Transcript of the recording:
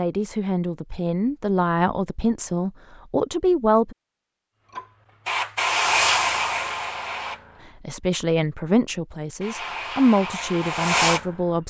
ladies who handle the pen, the lyre, or the pencil ought to be well, especially in provincial places, a multitude of unfavourable